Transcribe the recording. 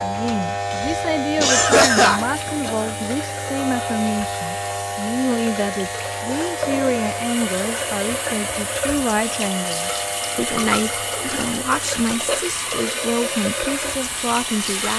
This idea requires a mass involved with same affirmation, namely that the three interior angles are equal to 2 right angles. With a knife, I watched my sisters roll from pieces of cloth into